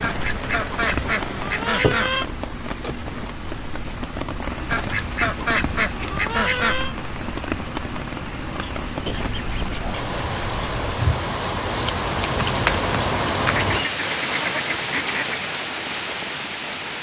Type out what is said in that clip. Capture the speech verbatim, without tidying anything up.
(no speech)